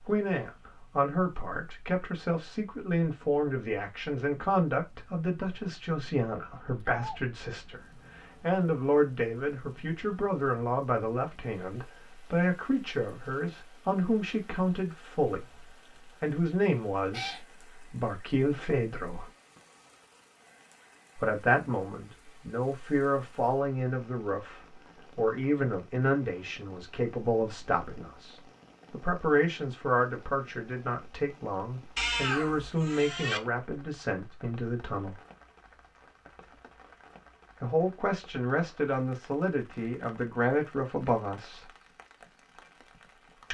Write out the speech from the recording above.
Queen Anne, on her part, kept herself secretly informed of the actions and conduct of the Duchess Josiana, her bastard sister, and of Lord David, her future brother-in-law by the left hand, by a creature of hers on whom she counted fully, and whose name was Barkilphedro. But at that moment no fear of falling in of the roof, or even of inundation, was capable of stopping us. The preparations for our departure did not take long, and we were soon making a rapid descent into the tunnel. The whole question rested on the solidity of the granite roof above us.